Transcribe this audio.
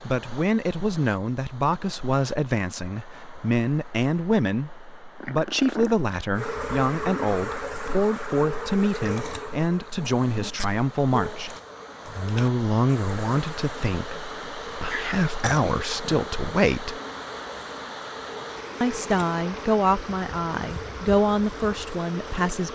But when it was known that Bacchus was advancing, men and women, but chiefly the latter, young and old, poured forth to meet him and to join his triumphal march. I no longer wanted to think. A half hour still to wait. My sty, go off my eye, go on the first one that passes